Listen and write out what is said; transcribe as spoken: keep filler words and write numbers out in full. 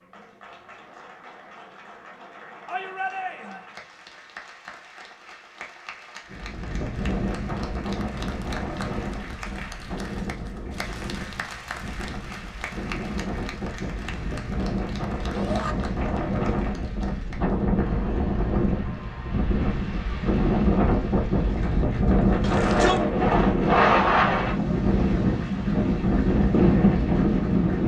Are you ready?